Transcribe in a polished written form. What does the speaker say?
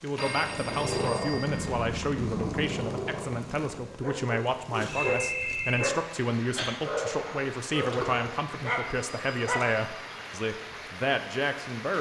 You will go back to the house for a few minutes while I show you the location of an excellent telescope to which you may watch my progress, and instruct you in the use of an ultra-shortwave receiver which I am confident will pierce the heaviest layer. That Jackson Bird